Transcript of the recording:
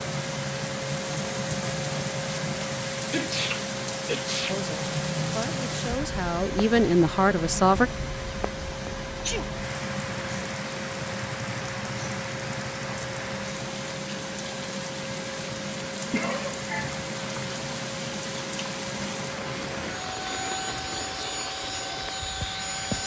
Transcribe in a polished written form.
But it shows how, even in the heart of a sovereign...